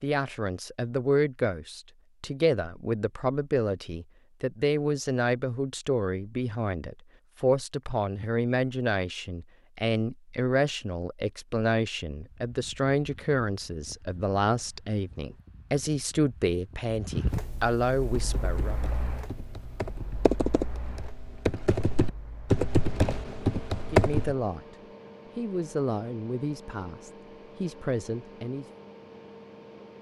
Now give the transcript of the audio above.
the utterance of the word ghost, together with the probability that there was a neighbourhood story behind it, forced upon her imagination an irrational explanation of the strange occurrences of the last evening. As he stood there panting, a low whisper rumbled. "Give me the light." He was alone with his past, his present and his